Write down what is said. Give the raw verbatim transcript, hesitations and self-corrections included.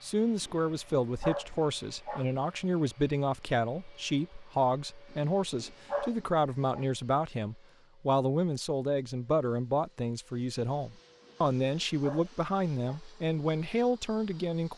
Soon the square was filled with hitched horses, and an auctioneer was bidding off cattle, sheep, hogs, and horses to the crowd of mountaineers about him, while the women sold eggs and butter and bought things for use at home. And then she would look behind them, and when Hale turned again in